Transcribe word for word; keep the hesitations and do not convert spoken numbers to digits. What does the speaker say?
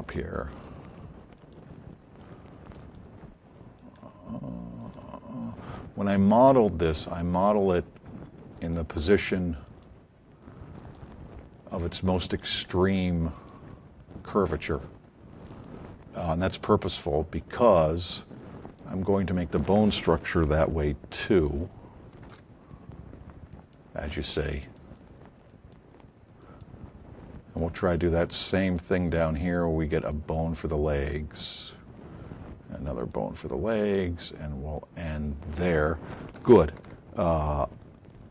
up here. Uh, when I modeled this, I model it in the position of its most extreme curvature. Uh, and that's purposeful because I'm going to make the bone structure that way too, as you see. And we'll try to do that same thing down here where we get a bone for the legs, another bone for the legs, and we'll end there. Good. Uh,